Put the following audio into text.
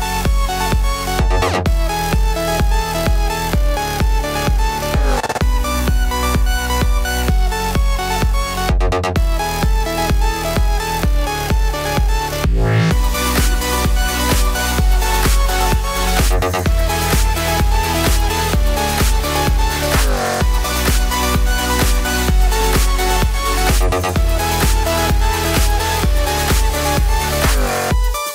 (no speech)